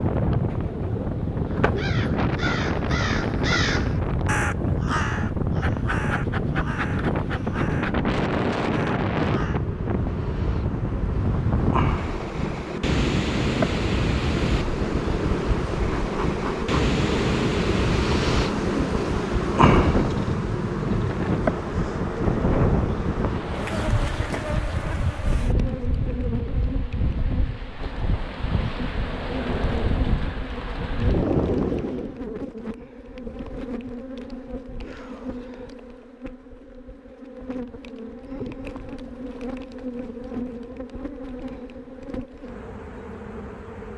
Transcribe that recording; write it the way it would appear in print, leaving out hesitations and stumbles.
(no speech)